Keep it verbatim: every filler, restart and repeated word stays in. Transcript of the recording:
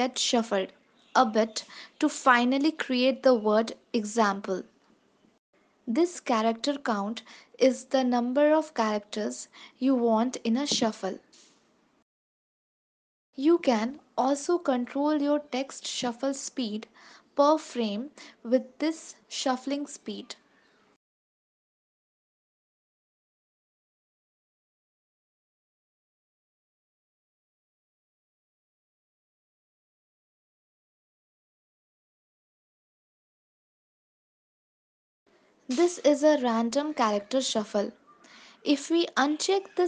Get shuffled a bit to finally create the word example. This character count is the number of characters you want in a shuffle. You can also control your text shuffle speed per frame with this shuffling speed. This is a random character shuffle. If we uncheck this